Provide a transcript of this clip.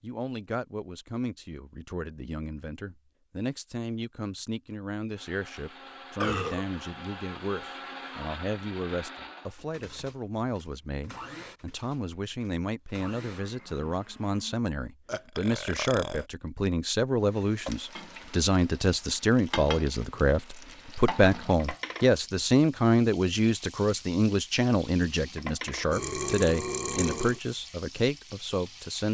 "You only got what was coming to you," retorted the young inventor. "The next time you come sneaking around this airship, trying to damage it, you'll get worse, and I'll have you arrested." A flight of several miles was made, and Tom was wishing they might pay another visit to the Roxmond Seminary. But Mr. Sharp, after completing several evolutions designed to test the steering qualities of the craft, put back home. "Yes, the same kind that was used to cross the English Channel," interjected Mr. Sharp, "today, in the purchase of a cake of soap to send